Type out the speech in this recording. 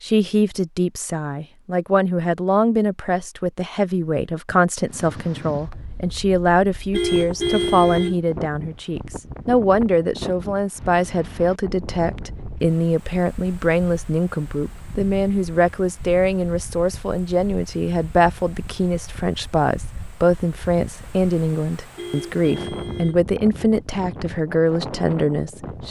She heaved a deep sigh, like one who had long been oppressed with the heavy weight of constant self-control, and she allowed a few tears to fall unheeded down her cheeks. No wonder that Chauvelin's spies had failed to detect, in the apparently brainless nincompoop, the man whose reckless daring and resourceful ingenuity had baffled the keenest French spies, both in France and in England. Grief, and with the infinite tact of her girlish tenderness,